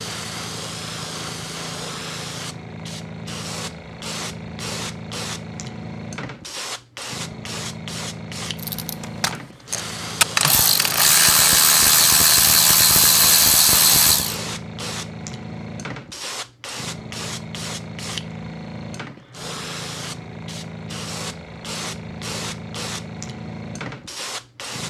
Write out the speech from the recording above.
(no speech)